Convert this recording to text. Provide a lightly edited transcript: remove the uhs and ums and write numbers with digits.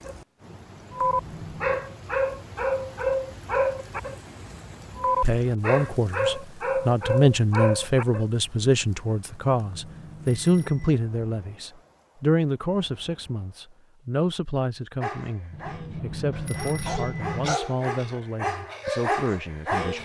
Pay and warm quarters, not to mention men's favorable disposition towards the cause, they soon completed their levies. During the course of 6 months, no supplies had come from England, except the 4th part of one small vessel's lading. So flourishing a condition